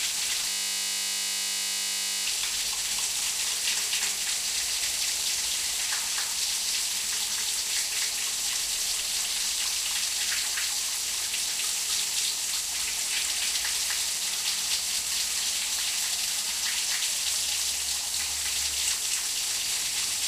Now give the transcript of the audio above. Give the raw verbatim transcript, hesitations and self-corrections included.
(no speech)